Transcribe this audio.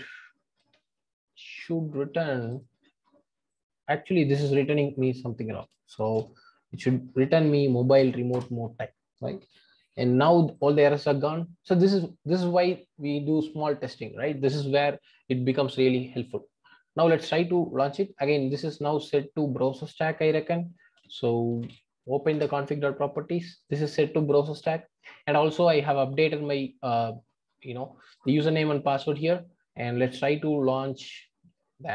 should return, actually this is returning me something wrong. So it should return me mobile remote mode type, right? And now all the errors are gone. So this is why we do small testing, right? This is where it becomes really helpful. Now let's try to launch it. Again, this is now set to browser stack, I reckon. So open the config.properties. This is set to browser stack. And also I have updated my, the username and password here. And let's try to launch